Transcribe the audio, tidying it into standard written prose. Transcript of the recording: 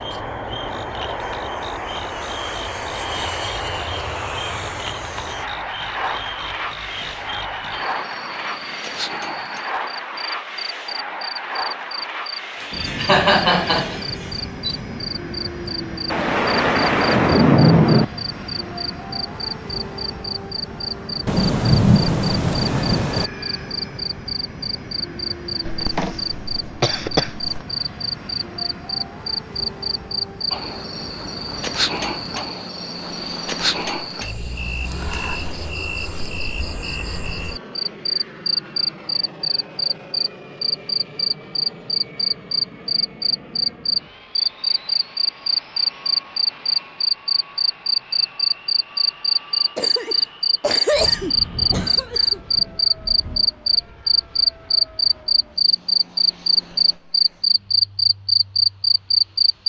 (no speech)